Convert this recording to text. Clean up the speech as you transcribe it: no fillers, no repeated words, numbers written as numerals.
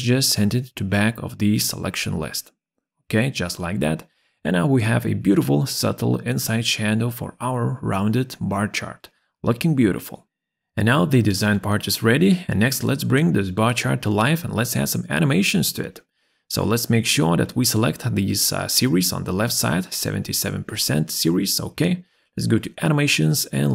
just send it to back of the selection list. Okay, just like that. And now we have a beautiful subtle inside shadow for our rounded bar chart. Looking beautiful. And now the design part is ready, and next let's bring this bar chart to life and let's add some animations to it. So let's make sure that we select these series on the left side, 77% series, okay. Let's go to animations and